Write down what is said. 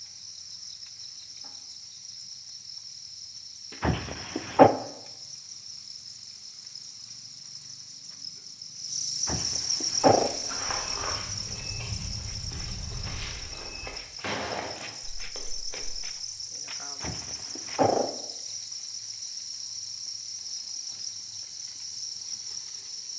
(no speech)